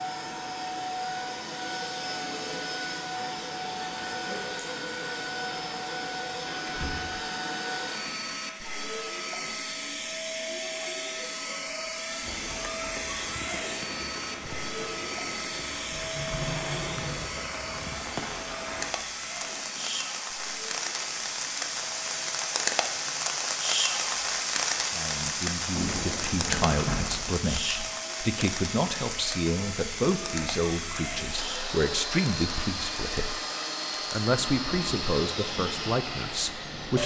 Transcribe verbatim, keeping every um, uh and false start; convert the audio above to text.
Indeed, the futile explanation. Dickie could not help seeing that both these old creatures were extremely pleased with him. Unless we presuppose the first likeness, which